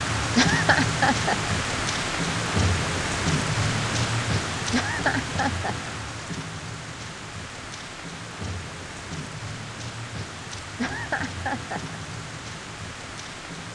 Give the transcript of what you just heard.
(no speech)